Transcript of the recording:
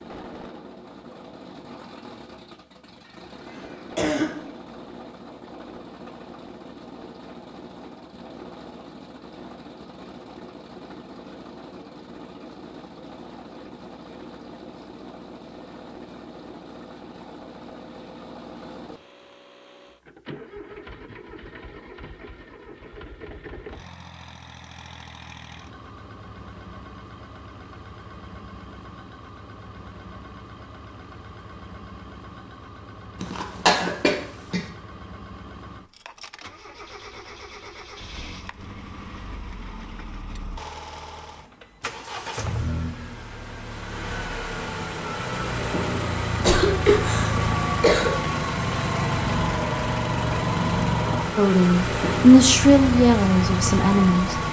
Exploding, and the shrill yells of some animals